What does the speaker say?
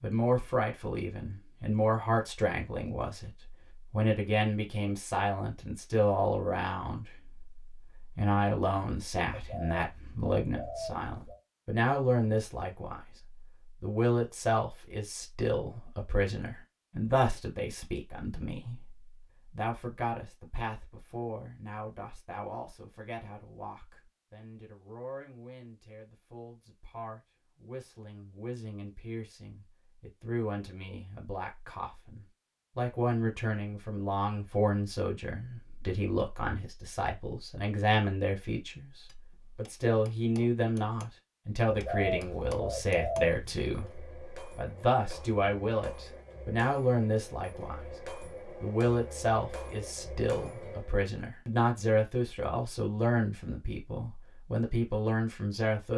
But more frightful even, and more heart-strangling was it, when it again became silent and still all around, and I alone sat in that malignant silence. But now learn this likewise, the will itself is still a prisoner. And thus did they speak unto me. Thou forgottest the path before, now dost thou also forget how to walk. Then did a roaring wind tear the folds apart, whistling, whizzing, and piercing. It threw unto me a black coffin. Like one returning from long foreign sojourn, did he look on his disciples and examine their features. But still he knew them not, until the creating will saith thereto, But thus do I will it. But now learn this likewise, the will itself is still a prisoner. Did not Zarathustra also learn from the people, when the people learned from Zarathustra?